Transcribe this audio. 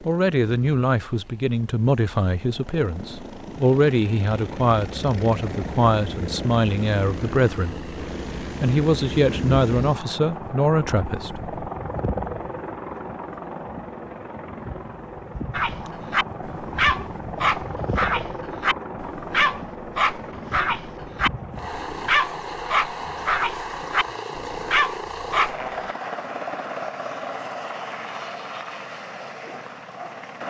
Already the new life was beginning to modify his appearance. Already he had acquired somewhat of the quiet and smiling air of the brethren, and he was as yet neither an officer nor a Trappist.